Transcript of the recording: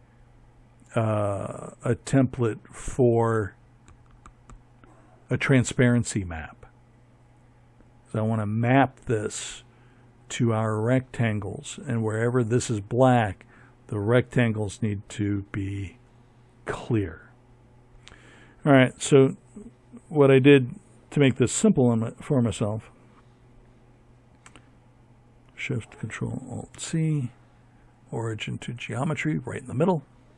a template for a transparency map. So I want to map this to our rectangles, and wherever this is black, the rectangles need to be clear. All right, so what I did to make this simple for myself, Shift, Control, Alt, C, origin to geometry, right in the middle.